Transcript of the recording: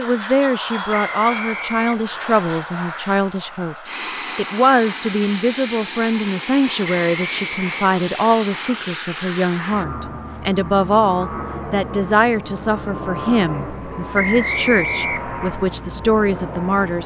It was there she brought all her childish troubles and her childish hopes. It was to the invisible friend in the sanctuary that she confided all the secrets of her young heart, and above all, that desire to suffer for him and for his church with which the stories of the martyrs